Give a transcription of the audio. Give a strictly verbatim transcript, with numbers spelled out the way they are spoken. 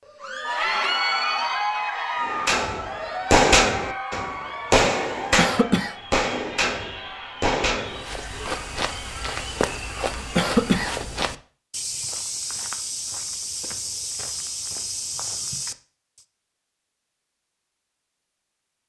(no speech)